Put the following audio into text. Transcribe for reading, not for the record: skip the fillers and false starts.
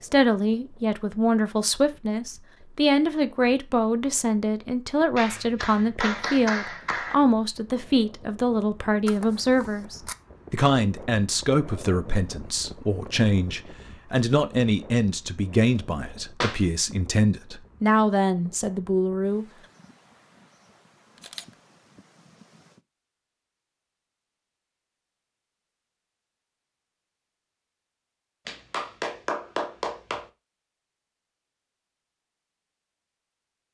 Steadily, yet with wonderful swiftness, the end of the great bow descended until it rested upon the pink field, almost at the feet of the little party of observers. The kind and scope of the repentance, or change, and not any end to be gained by it, appears intended. "Now then," said the Boolooroo,